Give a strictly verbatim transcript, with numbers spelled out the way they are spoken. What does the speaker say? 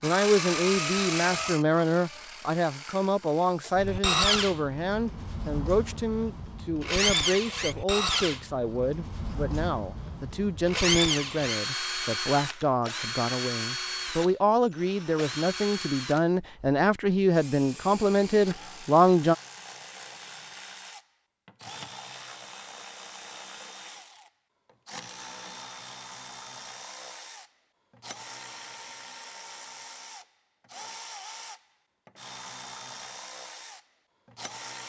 When I was an A B Master Mariner, I'd have come up alongside of him hand over hand and broached him to in a brace of old cakes I would. But now the two gentlemen regretted that Black Dog had got away. But we all agreed there was nothing to be done, and after he had been complimented, Long John